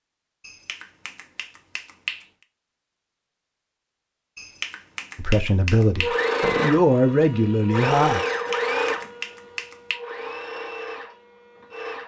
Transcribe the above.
Impressionability. You're regularly high.